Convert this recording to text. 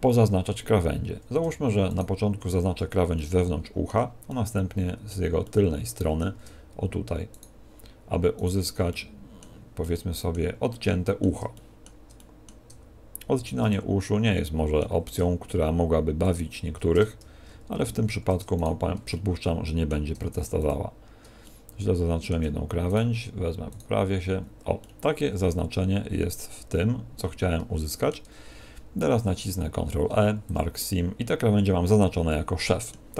pozaznaczać krawędzie. Załóżmy, że na początku zaznaczę krawędź wewnątrz ucha, a następnie z jego tylnej strony, o tutaj, aby uzyskać, powiedzmy sobie, odcięte ucho. Odcinanie uszu nie jest może opcją, która mogłaby bawić niektórych, ale w tym przypadku małpa, przypuszczam, że nie będzie protestowała. Źle zaznaczyłem jedną krawędź, wezmę, poprawię się. O, takie zaznaczenie jest w tym, co chciałem uzyskać. Teraz nacisnę Ctrl E, Mark Seam i te krawędzie mam zaznaczone jako szef.